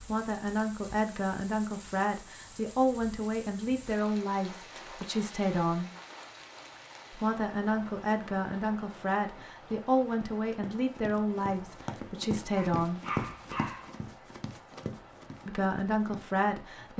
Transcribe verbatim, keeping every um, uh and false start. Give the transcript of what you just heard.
Mother and Uncle Edgar and Uncle Fred, they all went away and lived their own lives, but she stayed on. Mother and Uncle Edgar and Uncle Fred, they all went away and lived their own lives, but she stayed on. Edgar and Uncle Fred,